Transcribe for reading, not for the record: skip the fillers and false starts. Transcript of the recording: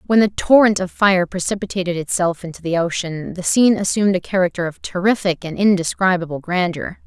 When the torrent of fire precipitated itself into the ocean, the scene assumed a character of terrific and indescribable grandeur.